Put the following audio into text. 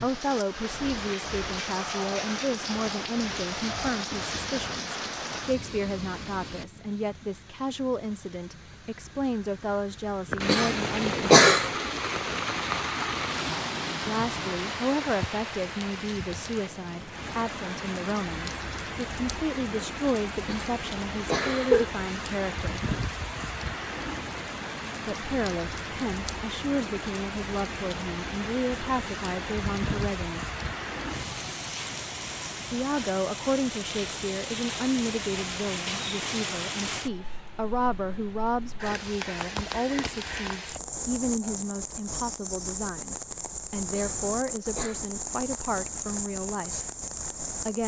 Othello perceives the escaping Cassio, and this, more than anything, confirms his suspicions. Shakespeare has not got this, and yet this casual incident explains Othello's jealousy more than anything else. Lastly, however effective may be the suicide absent in the romance, it completely destroys the conception of his clearly defined character. But Perillus, hence, assures the king of his love toward him, and Lear pacified goes on to Regan. Iago, according to Shakespeare, is an unmitigated villain, deceiver, and thief, a robber who robs Rodrigo and always succeeds even in his most impossible designs, and therefore is a person quite apart from real life. Again,